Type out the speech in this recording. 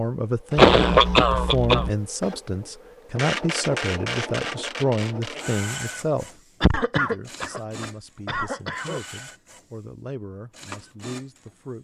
of a thing, form and substance, cannot be separated without destroying the thing itself. Either society must be disinherited, or the laborer must lose the fruit